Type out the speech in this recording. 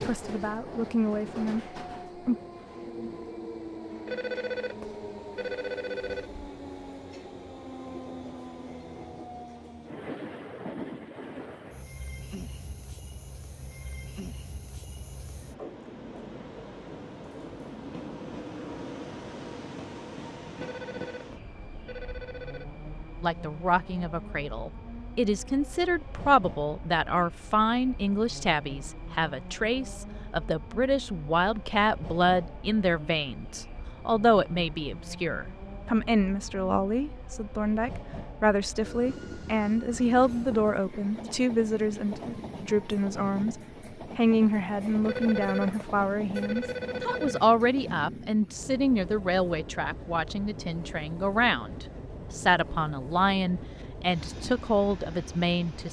twisted about, looking away from him. Like the rocking of a cradle. It is considered probable that our fine English tabbies have a trace of the British wildcat blood in their veins, although it may be obscure. "Come in, Mr. Lawley," said Thorndyke, rather stiffly, and as he held the door open, the two visitors entered, drooped in his arms, hanging her head and looking down on her flowery hands. Tot was already up and sitting near the railway track watching the tin train go round. Sat upon a lion and took hold of its mane to